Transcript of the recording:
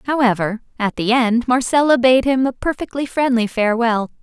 However, at the end, Marcella bade him a perfectly friendly farewell,